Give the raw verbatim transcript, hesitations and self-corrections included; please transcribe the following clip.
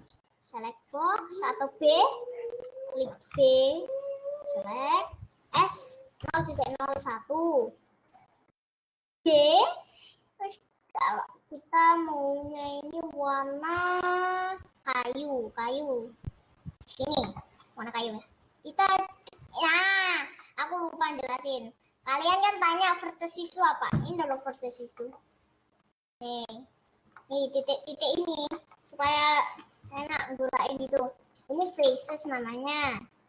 Select box atau B, klik B, select S nol titik nol satu. G, kalau kita maunya ini warna kayu, kayu. Sini, warna kayu ya. Kita, nah, aku lupa jelasin. Kalian kan tanya vertesis itu apa? Ini adalah vertesis itu. Nih, nih titik-titik ini supaya enak gurain gitu. Ini faces namanya.